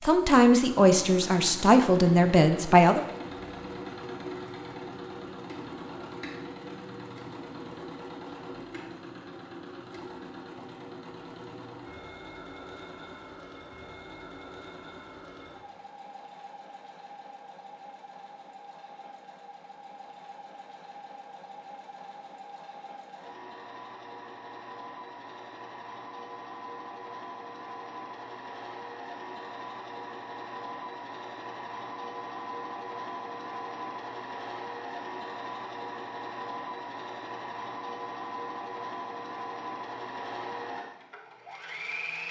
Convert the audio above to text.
Sometimes the oysters are stifled in their beds by other